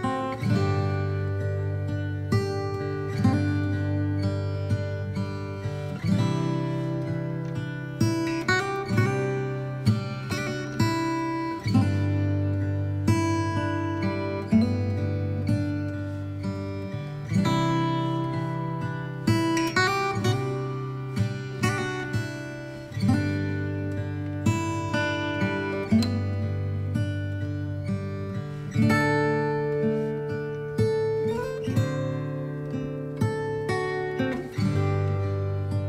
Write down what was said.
(no speech)